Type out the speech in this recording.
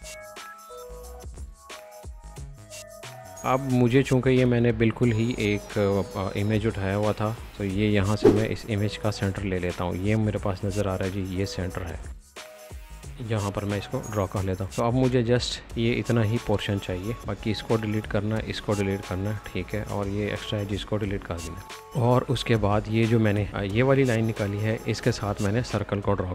अब मुझे चूँकि ये मैंने बिल्कुल ही एक इमेज उठाया हुआ था, तो ये यहाँ से मैं इस इमेज का सेंटर ले लेता हूँ। ये मेरे पास नज़र आ रहा है जी, ये सेंटर है, यहाँ पर मैं इसको ड्रॉ कर लेता हूँ। तो अब मुझे जस्ट ये इतना ही पोर्शन चाहिए, बाकी इसको डिलीट करना है, इसको डिलीट करना है, ठीक है, और ये एक्स्ट्रा है जिसको डिलीट कर देना। और उसके बाद ये जो मैंने ये वाली लाइन निकाली है, इसके साथ मैंने सर्कल को ड्रॉ